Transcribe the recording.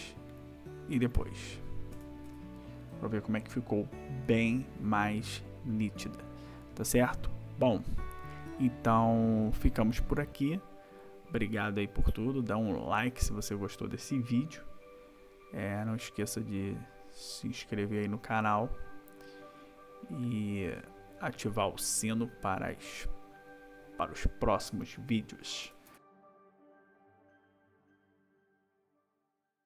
e depois, para ver como é que ficou bem mais nítida, tá certo? Bom, então ficamos por aqui. Obrigado aí por tudo, dá um like se você gostou desse vídeo, não esqueça de se inscrever aí no canal e ativar o sino para os próximos vídeos.